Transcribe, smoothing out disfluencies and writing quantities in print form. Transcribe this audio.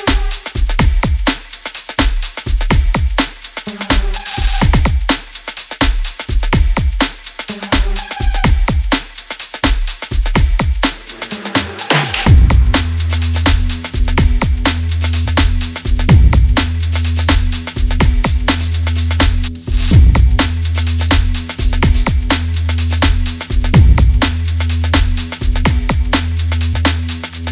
(no speech)